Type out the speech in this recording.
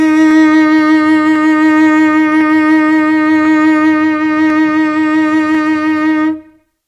(no speech)